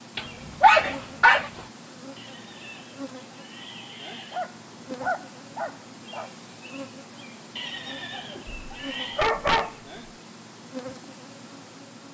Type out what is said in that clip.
(no speech)